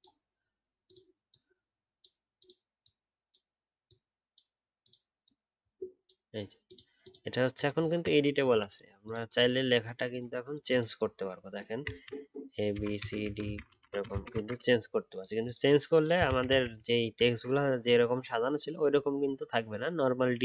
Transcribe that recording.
এই যে এটা হচ্ছে এখন কিন্তু এডিটেবল আছে, আমরা চাইলে লেখাটা কিন্তু এখন চেঞ্জ করতে পারবো। দেখেন ABCD এরকম কিন্তু চেঞ্জ করতে পারছি, কিন্তু চেঞ্জ করলে আমাদের যেই টেক্সট গুলো যেরকম সাজানো ছিল ওইরকম কিন্তু থাকবে না, নর্মাল